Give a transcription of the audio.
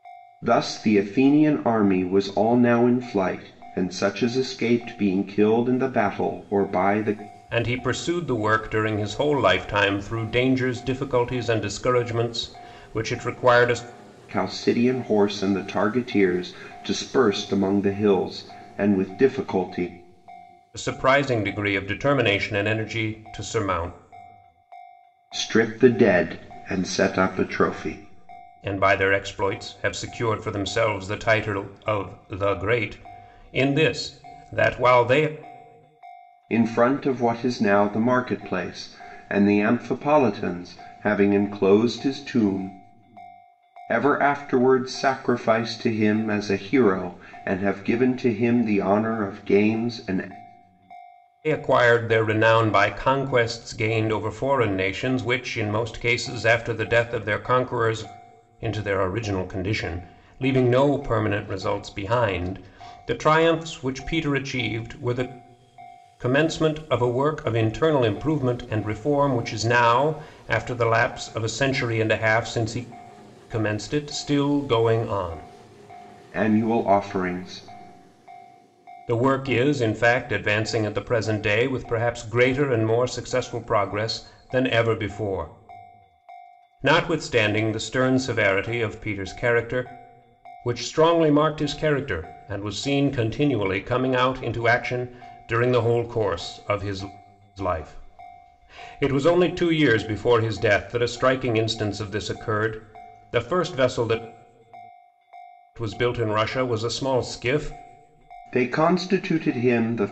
Thus the Athenian army was all now in flight, and such as escaped being killed in the battle or by the... And he pursued the work during his whole lifetime through dangers, difficulties, and discouragements, which it required a Chalcidian horse and the targeteers dispersed among the hills, and with difficulty a surprising degree of determination and energy to surmount. Strip the dead and set up a trophy. And by their exploits have secured for themselves the title of the Great, in this, that while they... In front of what is now the marketplace, and the Amphipolitans, having enclosed his tomb, ever afterwards sacrificed to him as a hero, and have given to him the honor of games, and they acquired their renown by conquests gained over foreign nations, which, in most cases, after the death of their conquerors, into their original condition, leaving no permanent results behind. The triumphs which Peter achieved were the commencement of a work of internal improvement and reform which is now, after the lapse of a century and a half since he commenced it, still going on. Annual offerings. The work is, in fact, advancing at the present day with perhaps greater and more successful progress than ever before. Notwithstanding the stern severity of Peter's character, which strongly marked his character and was seen continually coming out into action during the whole course of his life. It was only 2 years before his death that a striking instance of this occurred. The first vessel that was built in Russia was a small skiff. They constituted him the